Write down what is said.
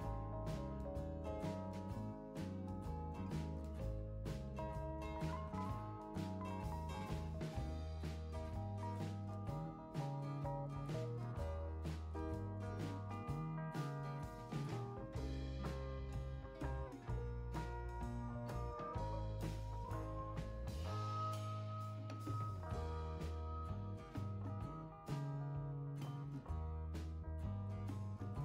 (no speech)